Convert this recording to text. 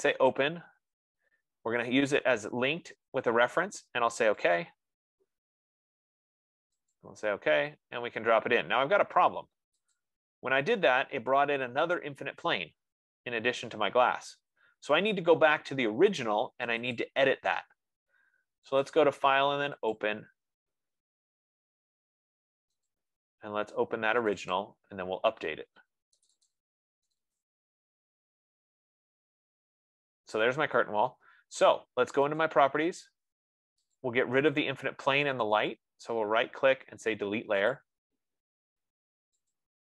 say open. We're going to use it as linked with a reference, and I'll say okay. We'll say okay, and we can drop it in. Now I've got a problem. When I did that, it brought in another infinite plane in addition to my glass. So I need to go back to the original, and I need to edit that. So let's go to File and then Open. And let's open that original, and then we'll update it. So there's my curtain wall. So let's go into my properties. We'll get rid of the infinite plane and the light. So we'll right click and say delete layer.